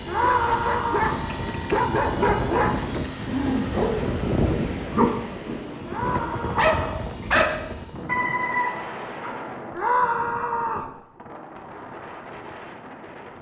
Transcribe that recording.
(no speech)